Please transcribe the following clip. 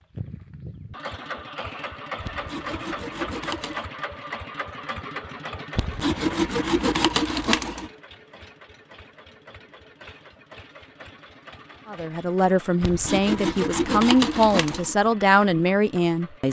Father had a letter from him saying that he was coming home to settle down and marry Anne.